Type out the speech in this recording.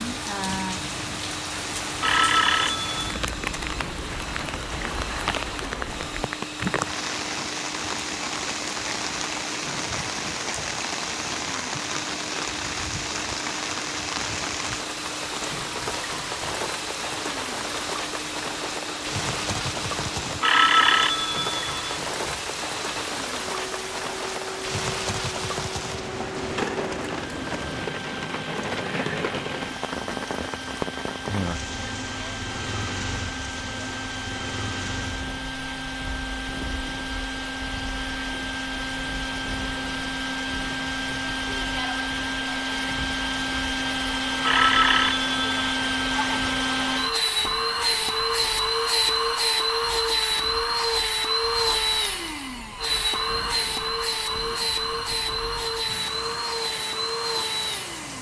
(no speech)